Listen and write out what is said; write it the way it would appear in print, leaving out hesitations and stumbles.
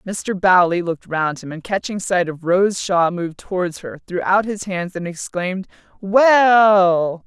Mr. Bowley looked round him, and catching sight of Rose Shaw moved towards her, threw out his hands, and exclaimed, "Well!"